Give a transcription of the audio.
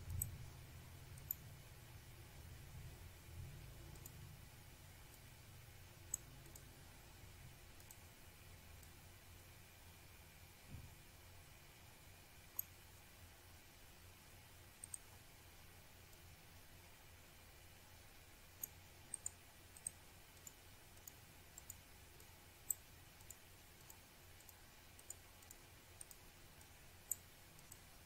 (no speech)